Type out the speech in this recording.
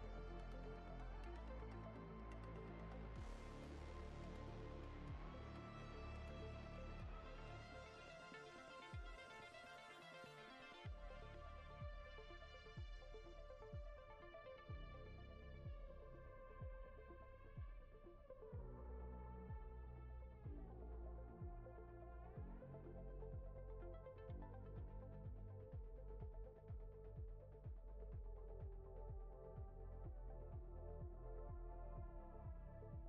(no speech)